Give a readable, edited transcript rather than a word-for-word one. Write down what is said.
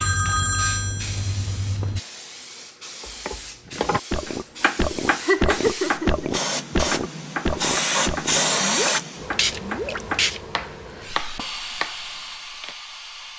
(no speech)